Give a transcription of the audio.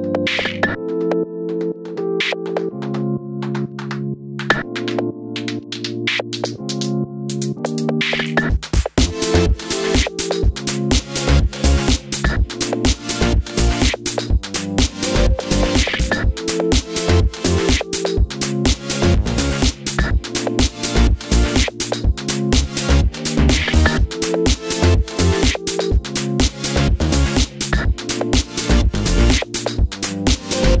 (no speech)